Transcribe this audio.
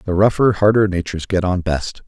The rougher, harder natures get on best.